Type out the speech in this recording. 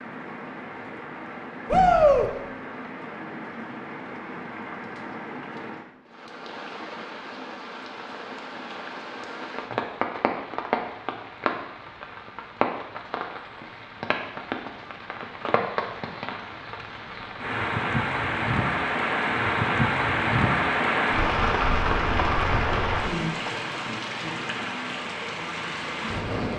(no speech)